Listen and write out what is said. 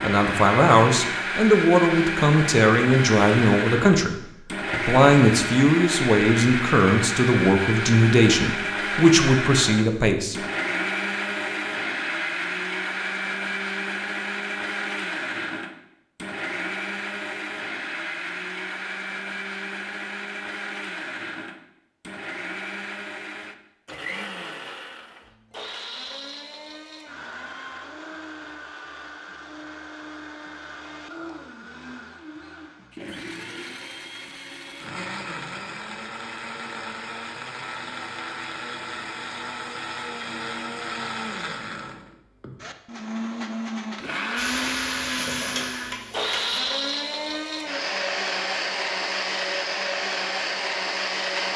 Another 5 hours, and the water would come tearing and driving over the country, applying its furious waves and currents to the work of denudation, which would proceed apace.